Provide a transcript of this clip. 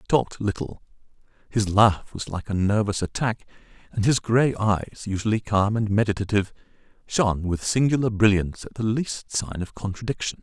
talked little. His laugh was like a nervous attack, and his grey eyes, usually calm and meditative, shone with singular brilliance at the least sign of contradiction.